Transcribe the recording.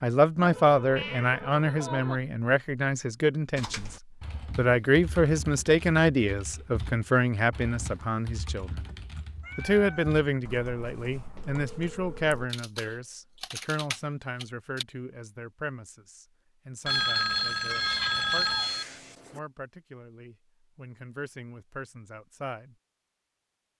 I loved my father, and I honor his memory and recognize his good intentions, but I grieve for his mistaken ideas of conferring happiness upon his children. The two had been living together lately, in this mutual cavern of theirs, the Colonel sometimes referred to as their premises, and sometimes as their apartment, more particularly when conversing with persons outside.